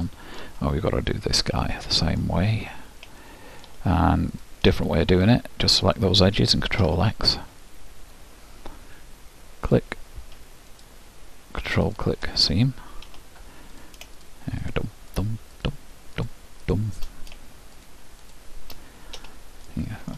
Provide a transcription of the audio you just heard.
Oh, we've got to do this guy the same way. And different way of doing it, just select those edges and Control X. Click. Control click seam. Dum dum dum dum dum. Yeah,